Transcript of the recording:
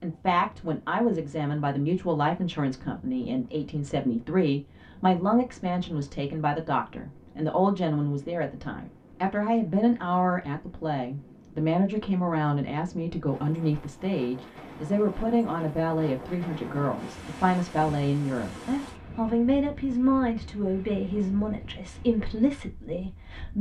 In fact, when I was examined by the Mutual Life Insurance Company in 1873, my lung expansion was taken by the doctor, and the old gentleman was there at the time. After I had been an hour at the play, the manager came around and asked me to go underneath the stage as they were putting on a ballet of 300 girls, the finest ballet in Europe. Having made up his mind to obey his monitress implicitly,